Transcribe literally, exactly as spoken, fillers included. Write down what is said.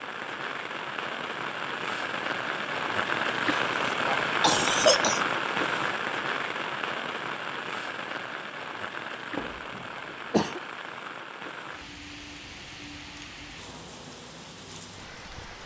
(no speech)